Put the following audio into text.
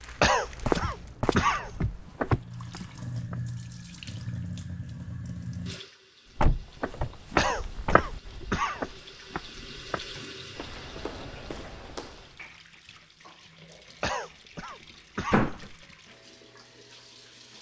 (no speech)